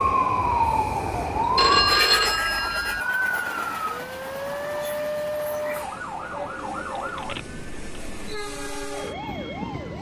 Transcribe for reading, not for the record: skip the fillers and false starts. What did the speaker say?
(no speech)